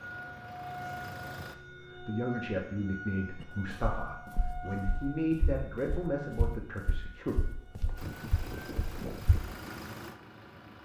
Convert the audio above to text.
The younger chap we nicknamed Mustafa, when he made that dreadful mess about the Turkish security.